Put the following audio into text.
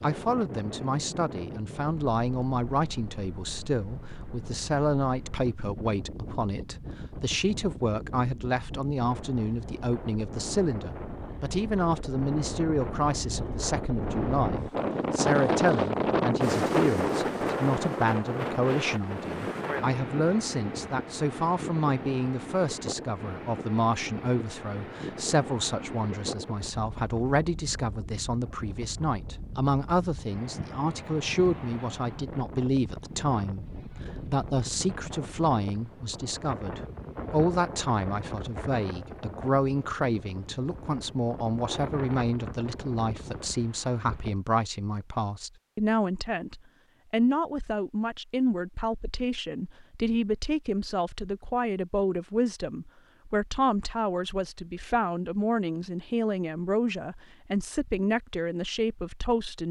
I followed them to my study and found lying on my writing table still, with the selenite paper weight upon it, the sheet of work I had left on the afternoon of the opening of the cylinder. But even after the ministerial crisis of the 2nd of July, Tsereteli and his adherents did not abandon the coalition idea. I have learned since that, so far from my being the first discoverer of the Martian overthrow, several such wanderers as myself had already discovered this on the previous night. Among other things, the article assured me what I did not believe at the time, that the secret of flying was discovered. All that time I felt a growing craving to look once more on whatever remained of the little life that seemed so happy and bright in my past. Now intent, and not without much inward palpitation, did he betake himself to the quiet abode of wisdom, where Tom Towers was to be found o' mornings inhaling ambrosia and sipping nectar in the shape of toast and